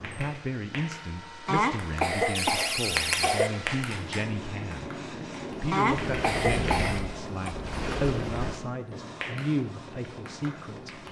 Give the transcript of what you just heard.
That very instant, Mr. Wren began to scold, calling Peter Jenny Ham. Peter looked up at Jenny and moved slightly. Over outside is a new and playful secret.